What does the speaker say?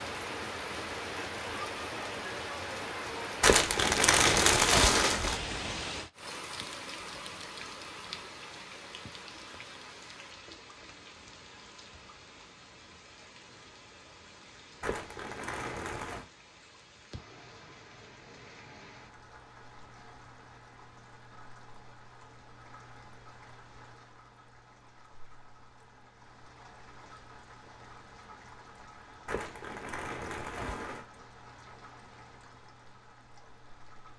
(no speech)